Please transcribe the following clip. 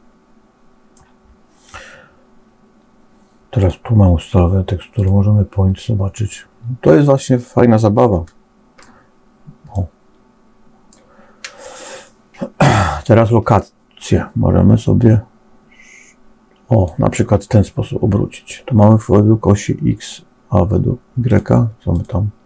Teraz tu mam ustawione tekstury, możemy point zobaczyć. To jest właśnie fajna zabawa. O. Teraz lokację możemy sobie na przykład w ten sposób obrócić. Tu mamy według osi X, a według Y, co my tam